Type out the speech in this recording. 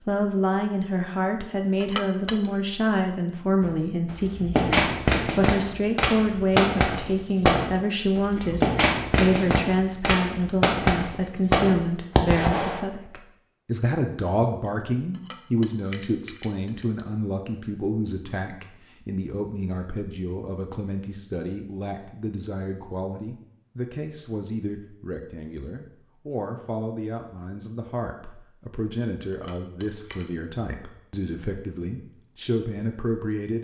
Love lying in her heart had made her a little more shy than formerly in seeking him, but her straightforward way of taking whatever she wanted made her transparent little attempts at concealment very pathetic. "Is that a dog barking?" he was known to exclaim to an unlucky pupil whose attack in the opening arpeggio of a Clementi study lacked the desired quality. The case was either rectangular or followed the outlines of the harp, a progenitor of this clavier type. Effectively, Chopin appropriated